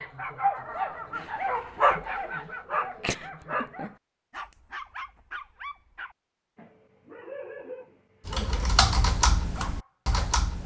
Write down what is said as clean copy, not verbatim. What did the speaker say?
(no speech)